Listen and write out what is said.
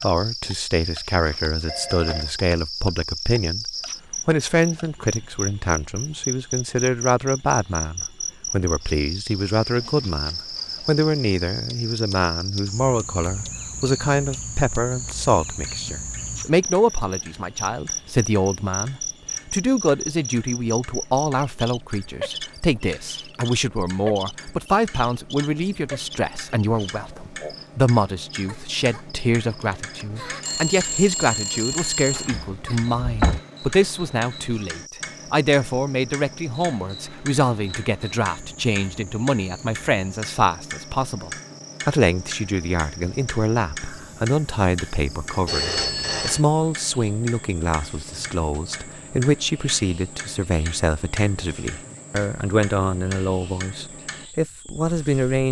or to state his character as it stood in the scale of public opinion, when his friends and critics were in tantrums, he was considered rather a bad man. When they were pleased, he was rather a good man. When they were neither, he was a man whose moral colour was a kind of pepper and salt mixture. "Make no apologies, my child," said the old man. "To do good is a duty we owe to all our fellow creatures. Take this. I wish it were more, but £5 will relieve your distress, and you are welcome." The modest youth shed tears of gratitude, and yet his gratitude was scarce equal to mine. But this was now too late. I therefore made directly homewards, resolving to get the draft changed into money at my friend's as fast as possible. At length she drew the article into her lap and untied the paper covering. A small swing looking-glass was disclosed, in which she proceeded to survey herself attentively, and went on in a low voice, "If what has been arranged